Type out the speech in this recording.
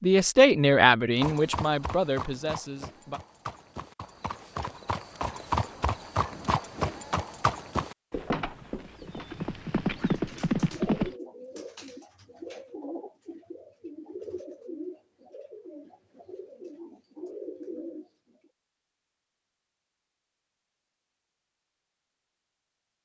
The estate near Aberdeen, which my brother possesses...